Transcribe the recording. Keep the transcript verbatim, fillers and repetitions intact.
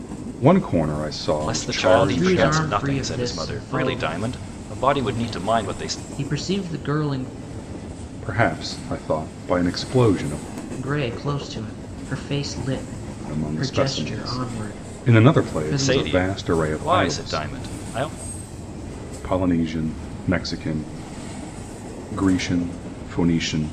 One corner I saw. Lest the child he forgets nothing, said his mother. Really, Diamond? A body would need to mind what they say. He perceived the girl in... Perhaps, I thought, by an explosion of... Gray close to him, her face lit, among her the gesture onward. In another place, a vast array of Why, idols. Said Diamond. I... Polynesian, Mexican, Grecian, Phoenician,